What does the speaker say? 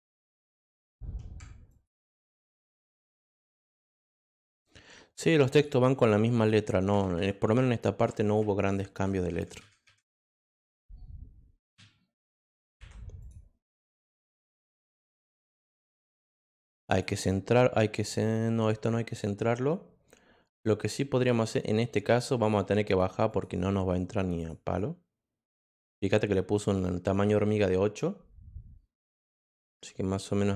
Sí, los textos van con la misma letra, no, por lo menos en esta parte no hubo grandes cambios de letra. Hay que centrar, no, esto no hay que centrarlo. Lo que sí podríamos hacer, en este caso vamos a tener que bajar porque no nos va a entrar ni a palo. Fíjate que le puso un tamaño hormiga de 8. Así que más o menos